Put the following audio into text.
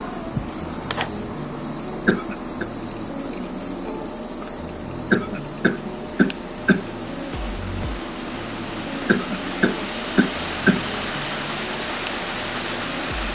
(no speech)